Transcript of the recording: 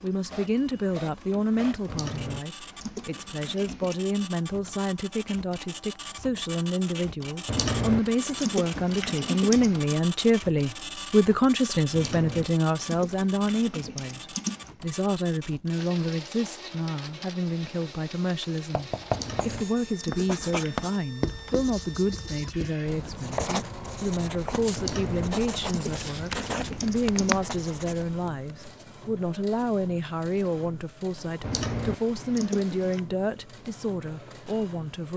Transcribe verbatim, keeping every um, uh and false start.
we must begin to build up the ornamental part of life, its pleasures, bodily and mental, scientific and artistic, social and individual, on the basis of work undertaken willingly and cheerfully, with the consciousness of benefiting ourselves and our neighbours by it. This art, I repeat, no longer exists now, having been killed by commercialism. If the work is to be so refined, will not the goods made be very expensive? As a matter of course, the people engaged in such work, and being the masters of their own lives, would not allow any hurry or want of foresight to force them into enduring dirt, disorder, or want of